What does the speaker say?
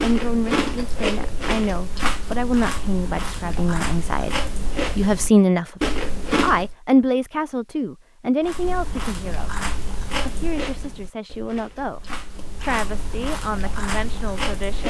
I know, but I will not pain you by describing my anxiety. You have seen enough of it. I, and Blaze Castle too, and anything else we can hear of. But here is your sister says she will not go. Travesty on the conventional tradition